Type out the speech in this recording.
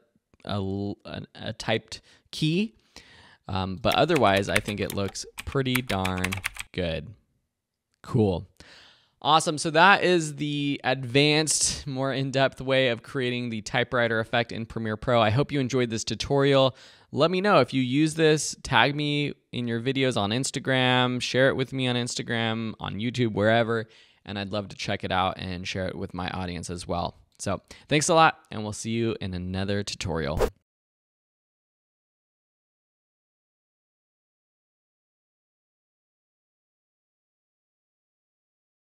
typed key. But otherwise, I think it looks pretty darn good. Cool. Awesome. So that is the advanced, more in-depth way of creating the typewriter effect in Premiere Pro. I hope you enjoyed this tutorial. Let me know if you use this. Tag me in your videos on Instagram. Share it with me on Instagram, on YouTube, wherever. And I'd love to check it out and share it with my audience as well. So thanks a lot, and we'll see you in another tutorial.